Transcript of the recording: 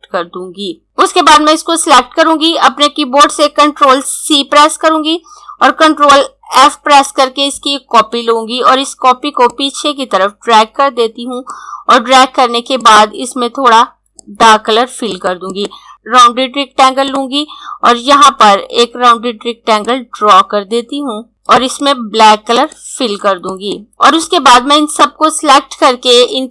कर दूंगी। उसके बाद मैं इसको सिलेक्ट करूंगी, अपने कीबोर्ड से Ctrl+C प्रेस करूंगी और Ctrl+F प्रेस करके इसकी कॉपी लूंगी और इस कॉपी को पीछे की तरफ ड्रैग कर देती हूँ और ड्रैग करने के बाद इसमें थोड़ा डार्क कलर फिल कर दूंगी। राउंडेड रेक्टेंगल लूंगी और यहाँ पर एक राउंडेड रेक्टेंगल ड्रॉ कर देती हूँ और इसमें ब्लैक कलर फिल कर दूंगी और उसके बाद मैं इन सबको सिलेक्ट करके